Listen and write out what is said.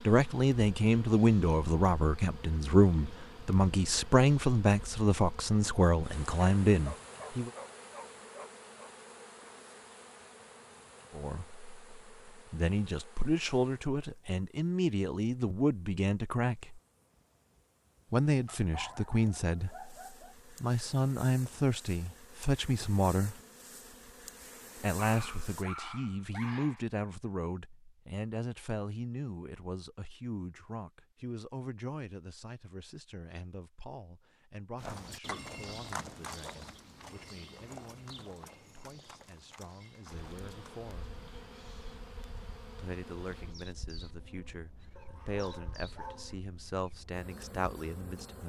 Directly they came to the window of the robber captain's room. The monkey sprang from the backs of the fox and the squirrel and climbed in. Then he just put his shoulder to it, and immediately the wood began to crack. When they had finished, the queen said, "My son, I am thirsty. Fetch me some water." At last, with a great heave, he moved it out of the road, and as it fell he knew it was a huge rock. She was overjoyed at the sight of her sister and of Paul, and brought him a shirt belonging to the dragon, which made everyone who wore it twice as strong as they were before. To pity the lurking menaces of the future, and failed in an effort to see himself standing stoutly in the midst of them.